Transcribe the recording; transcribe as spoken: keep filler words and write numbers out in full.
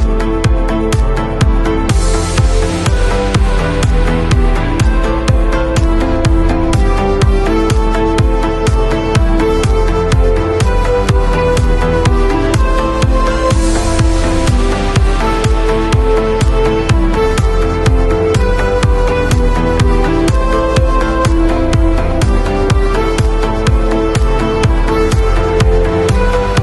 (no speech)